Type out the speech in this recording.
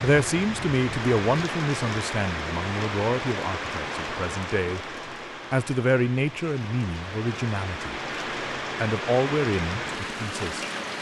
There seems to me to be a wonderful misunderstanding among the majority of architects of the present day as to the very nature and meaning of originality, and of all wherein it consists.